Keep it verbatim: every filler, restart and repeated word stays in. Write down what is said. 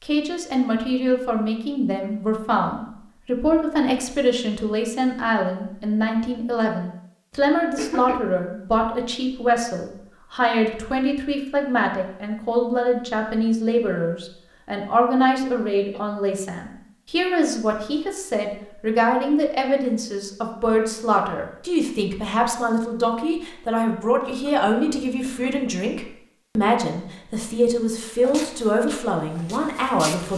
Cages and material for making them were found. Report of an expedition to Laysan Island in nineteen eleven. Flemmer the Slaughterer bought a cheap vessel, hired twenty-three phlegmatic and cold-blooded Japanese laborers, and organized a raid on Laysan. Here is what he has said regarding the evidences of bird slaughter. Do you think, perhaps, my little donkey, that I have brought you here only to give you food and drink? Imagine the theatre was filled to overflowing one hour before